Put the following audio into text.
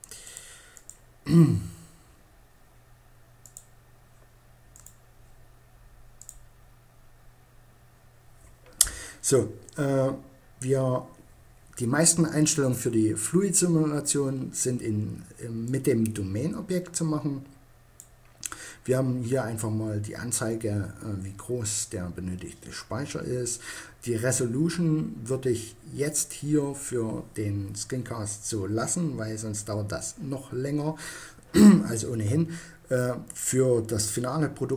So, die meisten Einstellungen für die Fluid-Simulation sind mit dem Domain-Objekt zu machen. Wir haben hier einfach mal die Anzeige, wie groß der benötigte Speicher ist. Die Resolution würde ich jetzt hier für den Screencast so lassen, weil sonst dauert das noch länger als ohnehin. Für das finale Produkt